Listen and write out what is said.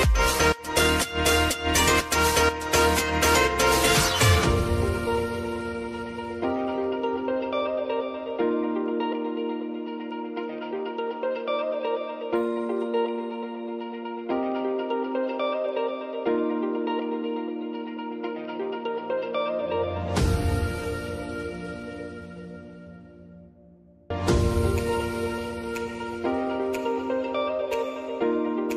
(no speech)